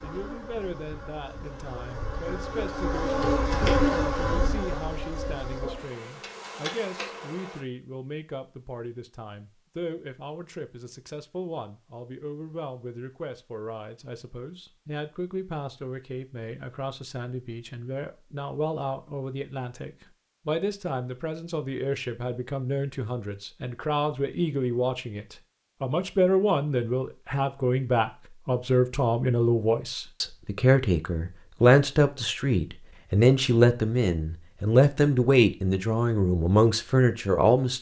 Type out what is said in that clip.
It will be better than that in time, but it's best to go slow and see how she's standing the strain. I guess we three will make up the party this time. Though, if our trip is a successful one, I'll be overwhelmed with requests for rides, I suppose. They had quickly passed over Cape May, across a sandy beach, and were now well out over the Atlantic. By this time, the presence of the airship had become known to hundreds, and crowds were eagerly watching it. "A much better one than we'll have going back," observed Tom in a low voice. The caretaker glanced up the street, and then she let them in, and left them to wait in the drawing room amongst furniture all